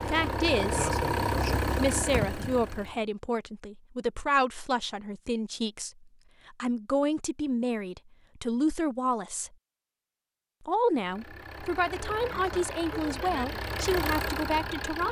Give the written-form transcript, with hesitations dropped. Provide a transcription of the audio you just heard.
Fact is, Miss Sarah threw up her head importantly, with a proud flush on her thin cheeks. I'm going to be married to Luther Wallace. All now, for by the time Auntie's ankle is well, she will have to go back to Toronto.